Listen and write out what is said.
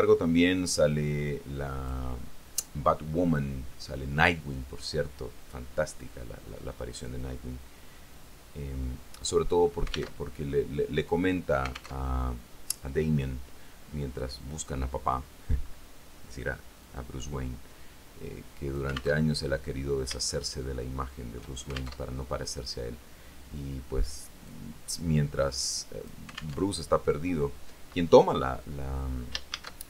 embargo, también sale la Batwoman, sale Nightwing, por cierto. Fantástica la aparición de Nightwing. Sobre todo porque le comenta a Damian, mientras buscan a papá, es decir, a Bruce Wayne, que durante años él ha querido deshacerse de la imagen de Bruce Wayne para no parecerse a él. Y pues mientras Bruce está perdido, quien toma la